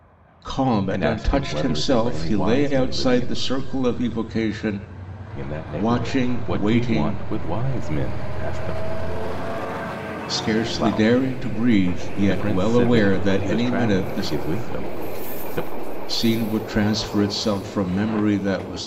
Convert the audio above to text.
Calm and untouched himself, he lay outside the circle of evocation, watching, waiting, with wise men, scarcely daring to breathe, yet well aware that any minute the scene would transfer itself from memory that was